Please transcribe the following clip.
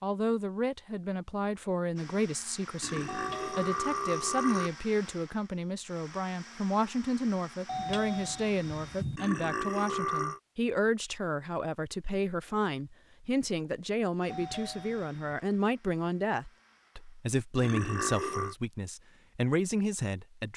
Although the writ had been applied for in the greatest secrecy, a detective suddenly appeared to accompany Mr. O'Brien from Washington to Norfolk during his stay in Norfolk and back to Washington. He urged her, however, to pay her fine, hinting that jail might be too severe on her and might bring on death. As if blaming himself for his weakness, and raising his head,